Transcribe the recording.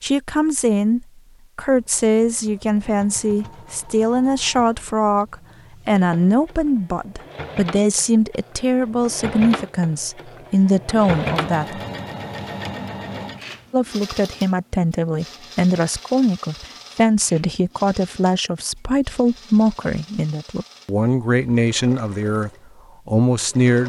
She comes in, curtsies, you can fancy, still in a short frock and an open bud. But there seemed a terrible significance in the tone of that. Love looked at him attentively, and Raskolnikov fancied he caught a flash of spiteful mockery in that look. One great nation of the earth almost sneered